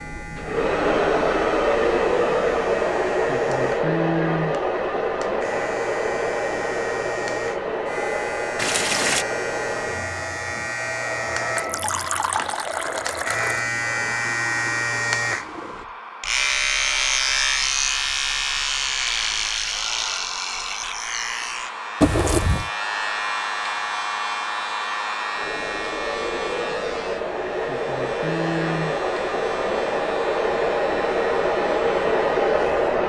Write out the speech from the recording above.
(no speech)